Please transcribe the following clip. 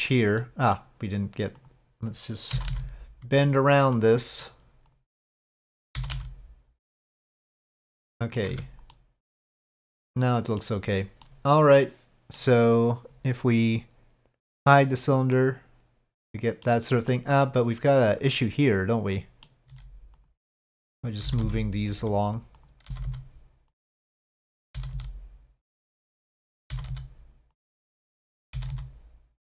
here. We didn't get, let's just bend around this. Okay. Now it looks okay. All right. So if we hide the cylinder, we get that sort of thing. But we've got an issue here, don't we? By just moving these along.